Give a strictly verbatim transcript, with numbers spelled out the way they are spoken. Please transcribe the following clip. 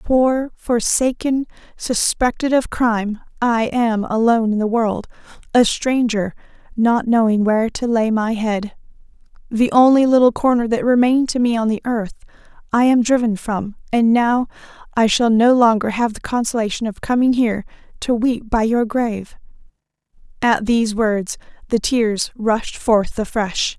poor, forsaken, suspected of crime, I am alone in the world, a stranger, not knowing where to lay my head. The only little corner that remained to me on the earth, I am driven from, and now I shall no longer have the consolation of coming here to weep by your grave." At these words, the tears rushed forth afresh.